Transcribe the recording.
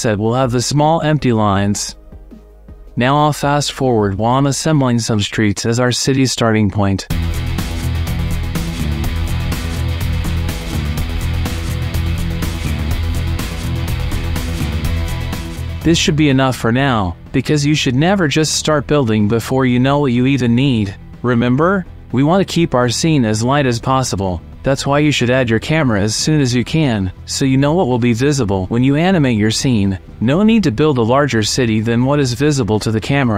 said we'll have the small empty lines. Now I'll fast forward while I'm assembling some streets as our city's starting point. This should be enough for now, because you should never just start building before you know what you even need. Remember? We want to keep our scene as light as possible. That's why you should add your camera as soon as you can, so you know what will be visible when you animate your scene. No need to build a larger city than what is visible to the camera.